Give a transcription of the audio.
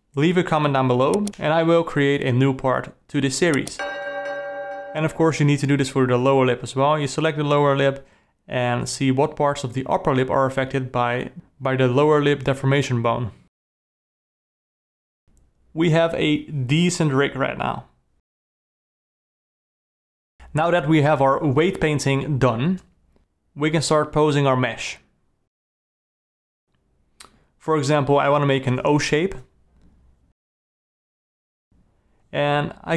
Leave a comment down below and I will create a new part to this series. And of course you need to do this for the lower lip as well. You select the lower lip and see what parts of the upper lip are affected by the lower lip deformation bone. We have a decent rig right now. Now that we have our weight painting done, we can start posing our mesh. For example, I want to make an O shape. And I